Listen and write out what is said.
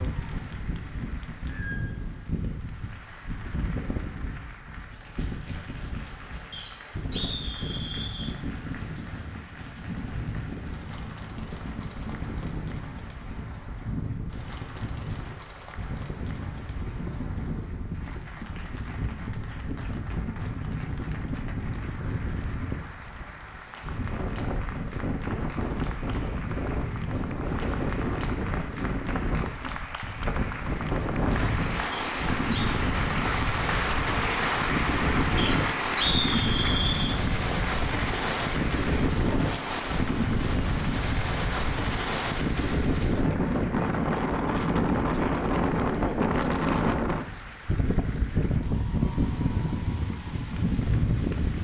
(no speech)